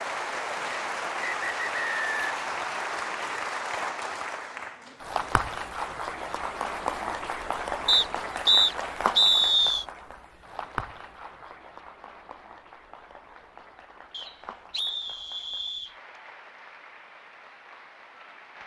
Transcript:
(no speech)